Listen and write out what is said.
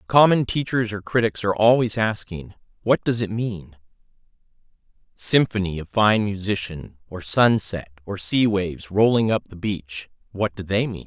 Common teachers or critics are always asking, what does it mean? Symphony of fine musician, or sunset, or sea waves rolling up the beach, what do they mean?